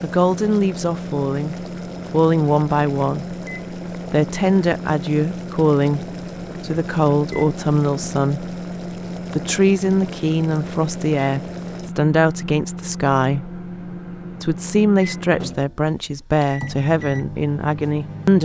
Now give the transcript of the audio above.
The golden leaves are falling, falling one by one, their tender adieu calling to the cold autumnal sun. The trees in the keen and frosty air stand out against the sky. 'Twould seem they stretch their branches bare to heaven in agony.